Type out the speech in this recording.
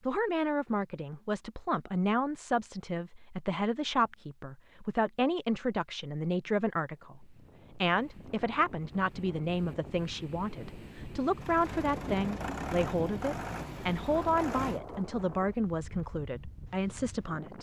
Her manner of marketing was to plump a noun substantive at the head of the shopkeeper without any introduction in the nature of an article, and, if it happened not to be the name of the thing she wanted, to look round for that thing, lay hold of it, and hold on by it until the bargain was concluded. I insist upon it.